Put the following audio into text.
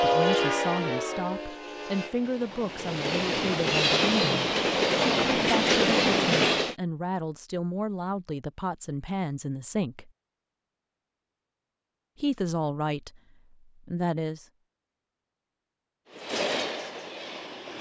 but when she saw him stop and finger the books on the little table by the window, she crept back to the kitchen and rattled still more loudly the pots and pans in the sink. "Heath is all right, that is."